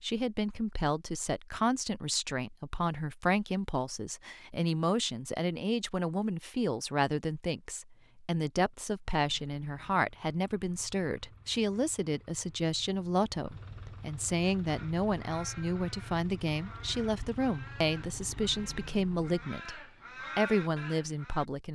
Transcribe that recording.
she had been compelled to set constant restraint upon her frank impulses and emotions at an age when a woman feels rather than thinks, and the depths of passion in her heart had never been stirred. She elicited a suggestion of Lotto, and saying that no one else knew where to find the game, she left the room. The suspicions became malignant. Everyone lives in public and